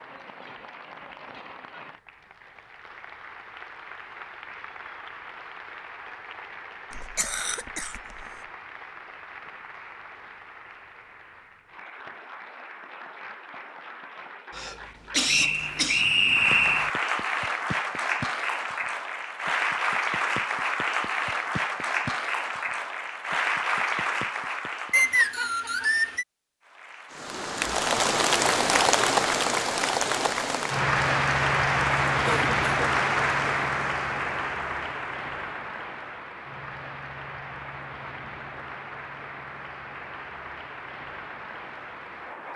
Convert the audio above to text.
(no speech)